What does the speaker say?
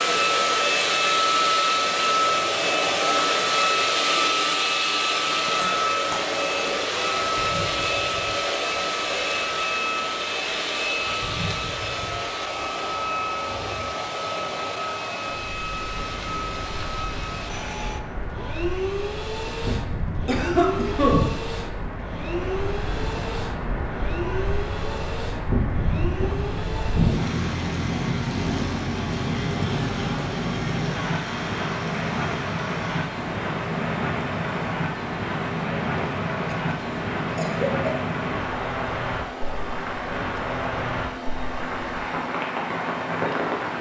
(no speech)